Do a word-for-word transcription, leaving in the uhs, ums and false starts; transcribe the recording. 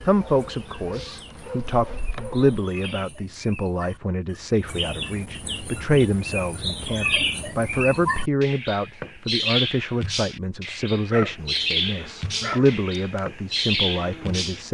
Some folks, of course, who talk glibly about the simple life when it is safely out of reach, betray themselves in camp by forever peering about for the artificial excitements of civilization which they miss. Glibly about the simple life when it is